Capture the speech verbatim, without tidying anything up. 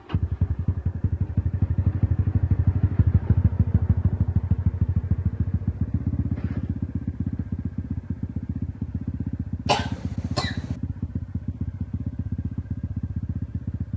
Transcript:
(no speech)